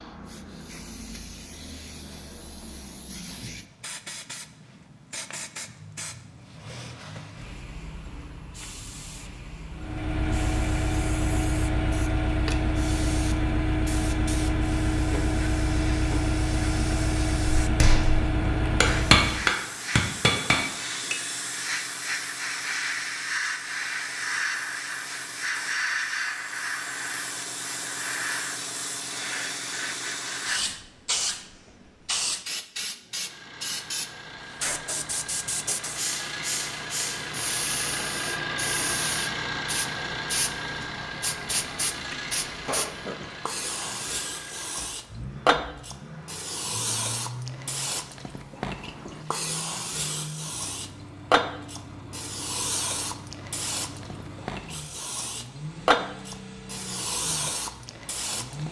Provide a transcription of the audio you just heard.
(no speech)